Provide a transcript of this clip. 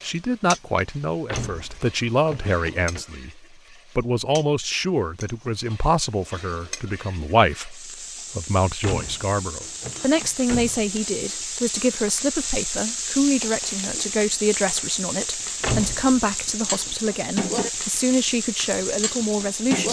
She did not quite know at first that she loved Harry Annesley, but was almost sure that it was impossible for her to become the wife of Mountjoy Scarborough. The next thing they say he did was to give her a slip of paper, coolly directing her to go to the address written on it, and to come back to the hospital again as soon as she could show a little more resolution.